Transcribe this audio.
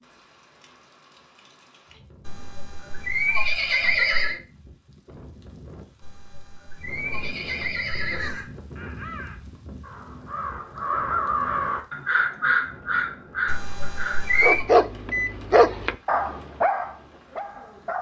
(no speech)